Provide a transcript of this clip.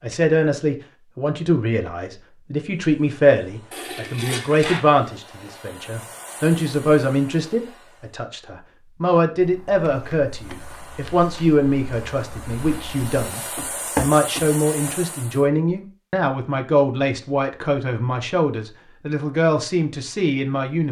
I said earnestly, I want you to realize that if you treat me fairly, I can be of great advantage to this venture. Don't you suppose I'm interested? I touched her. Moa, did it ever occur to you, if once you and Miko trusted me, which you don't, I might show more interest in joining you? Now, with my gold-laced white coat over my shoulders, the little girl seemed to see in my uniform